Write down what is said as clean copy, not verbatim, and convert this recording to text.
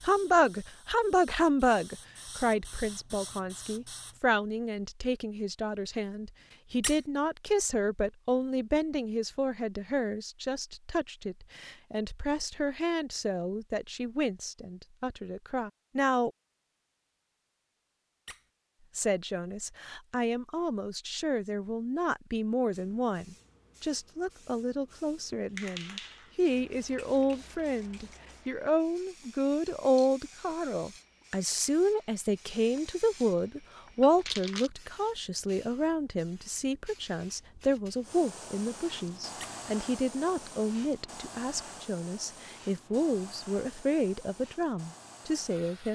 "Humbug! Humbug! Humbug!" cried Prince Bolkónski, frowning and taking his daughter's hand. He did not kiss her, but only bending his forehead to hers just touched it and pressed her hand so that she winced and uttered a cry. "Now," said Jonas, "I am almost sure there will not be more than one. Just look a little closer at him. He is your old friend, your own good old Karl." As soon as they came to the wood, Walter looked cautiously around him to see perchance there was a wolf in the bushes, and he did not omit to ask Jonas if wolves were afraid of a drum, to say of him,